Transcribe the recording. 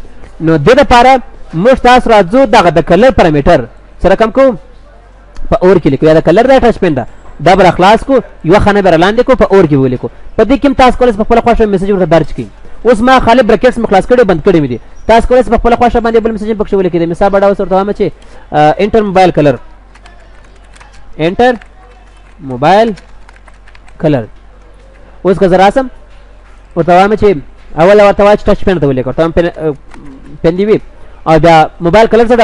نو د لپاره موږ تاسو راځو دغه د کلر پارامتر سره کم کوو په اور کې لیکو یا د کلر د ټچ پین ده دا به راخلاص کو یوه خانه به رالاندې کو په اور کې ولیکو په دې کې هم تاسو کولی په خپله خوښه میسج ورته درج کړئ اوس ما خالي برکټس مې خلاص کړي بند کړي مې دي تاسو کولی په خپله خوښه باندې بل میسج هم پکښې ولیکئ مثال به ډول ورته وایم چې انټر موبایل کلر انټر موبایل کلر اوس که زه راسم ورته وایم چې اول ورته وایي چې ټچ پین ته ولیکه ورته وایم پین دې وي او بیا موبایل کلر څه